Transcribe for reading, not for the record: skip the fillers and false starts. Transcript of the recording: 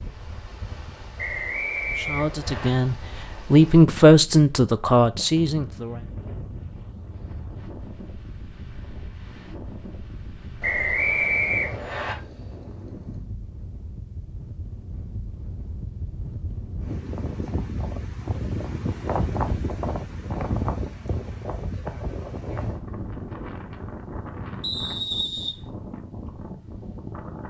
shouted again, leaping first into the cart, seizing the reins.